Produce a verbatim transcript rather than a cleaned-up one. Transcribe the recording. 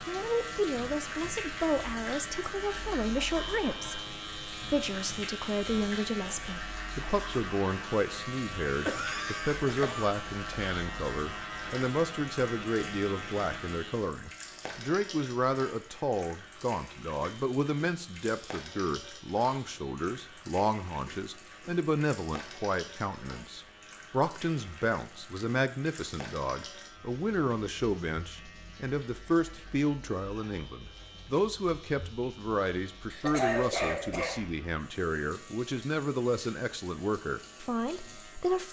How do we feel those blessed bow arrows tickling our fellow in the short ribs? Vigorously declared the younger Gillespie. The pups are born quite smooth-haired, the peppers are black and tan in color, and the mustards have a great deal of black in their coloring. Drake was rather a tall, gaunt dog, but with immense depth of girth, long shoulders, long haunches, and a benevolent, quiet countenance. Brockton's Bounce was a magnificent dog, a winner on the show bench, and of the first field trial in England. Those who have kept both varieties prefer the Russell to the Sealyham Terrier, which is nevertheless an excellent worker. Find that a